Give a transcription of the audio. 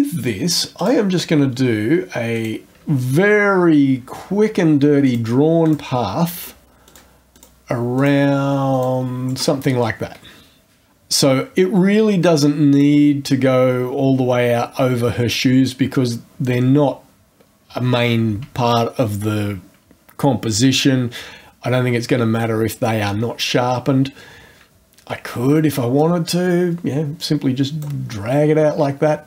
With this, I am just going to do a very quick and dirty drawn path around something like that. So it really doesn't need to go all the way out over her shoes because they're not a main part of the composition. I don't think it's going to matter if they are not sharpened. I could, if I wanted to, yeah, simply just drag it out like that.